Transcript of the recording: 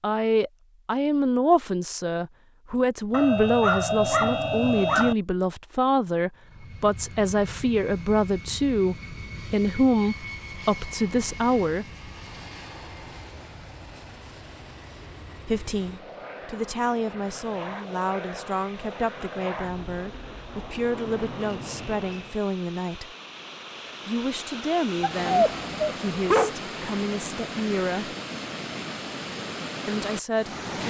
I am an orphan, sir, who at one blow has lost not only a dearly beloved father, but, as I fear, a brother too, in whom, up to this hour... 15. To the tally of my soul, loud and strong kept up the grey-brown bird, with pure deliberate notes spreading, filling the night. You wish to dare me, then? He hissed, coming a step nearer. And I said,